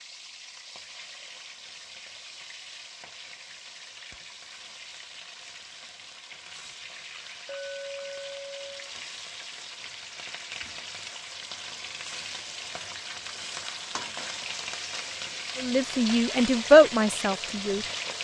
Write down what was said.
I live for you and devote myself to you.